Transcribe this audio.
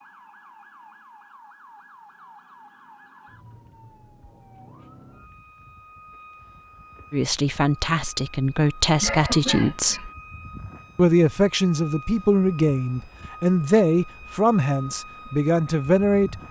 Seriously fantastic and grotesque attitudes were the affections of the people regained, and they, from hence, began to venerate